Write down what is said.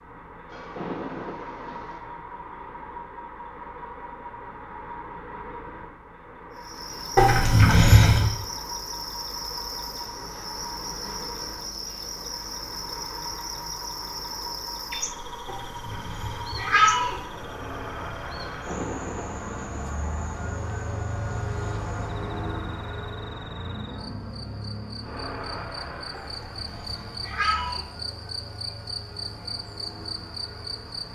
(no speech)